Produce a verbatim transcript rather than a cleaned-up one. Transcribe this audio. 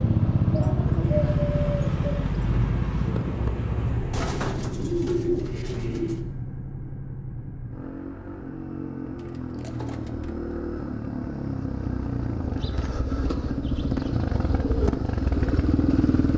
(no speech)